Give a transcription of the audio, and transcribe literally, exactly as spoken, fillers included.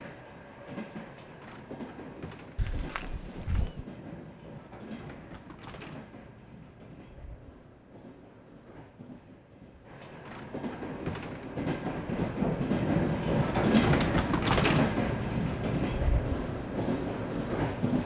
(no speech)